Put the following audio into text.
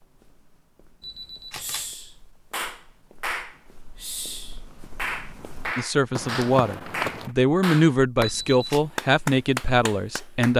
The surface of the water. They were maneuvered by skillful, half-naked paddlers and